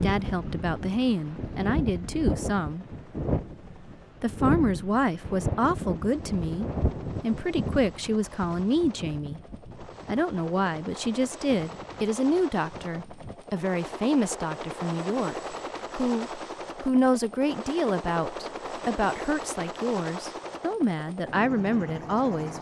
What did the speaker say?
Dad helped about the haying, and I did too, some. The farmer's wife was awful good to me, and pretty quick she was calling me Jamie. I don't know why, but she just did. It is a new doctor, a very famous doctor from New York, who knows a great deal about hurts like yours. So mad that I remembered it always